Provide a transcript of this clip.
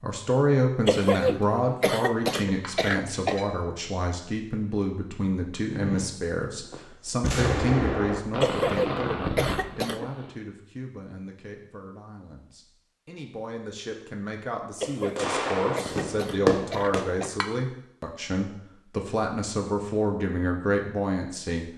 Our story opens in that broad, far-reaching expanse of water which lies deep and blue between the two hemispheres, some 15 degrees north of the equator, in the latitude of Cuba and the Cape Verde Islands. "Any boy in the ship can make out the Sea Witch's course," said the old tar evasively. The flatness of her floor giving her great buoyancy,